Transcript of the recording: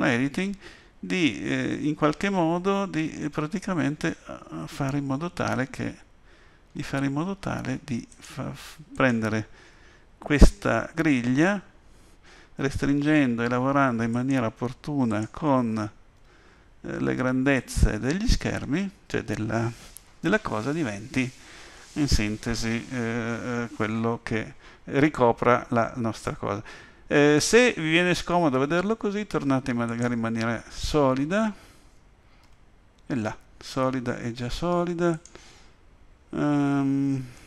editing, di in qualche modo di praticamente fare in modo tale di prendere questa griglia, restringendo e lavorando in maniera opportuna con le grandezze degli schermi, cioè della cosa, diventi in sintesi quello che ricopra la nostra cosa. Se vi viene scomodo vederlo così, tornate magari in maniera solida, e là, solida e già solida,